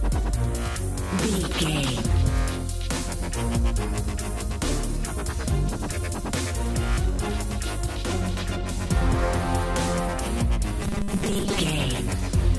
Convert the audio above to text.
(no speech)